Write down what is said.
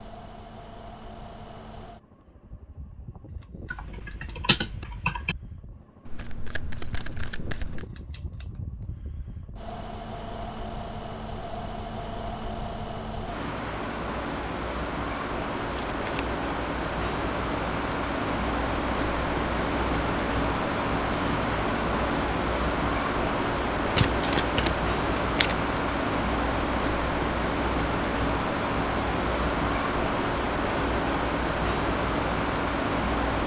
(no speech)